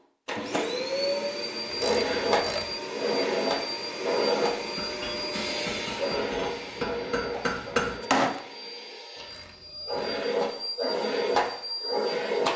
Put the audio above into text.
(no speech)